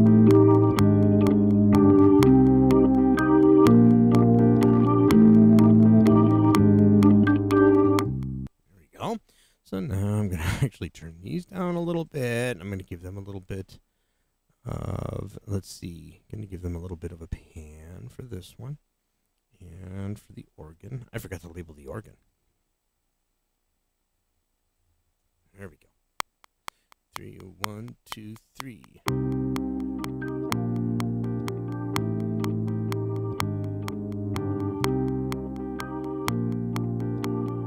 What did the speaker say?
go. So now I'm going to actually turn these down a little bit. I'm going to give them a little bit of, let's see, going to give them a little bit of a pan for this one. And for the organ, I forgot to label the organ. There we go. 3, 1, 2, 3.